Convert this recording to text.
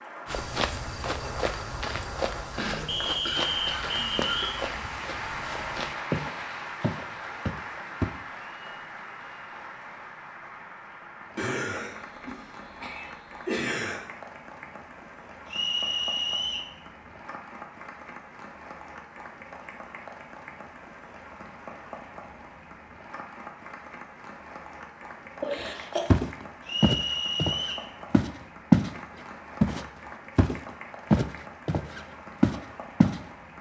(no speech)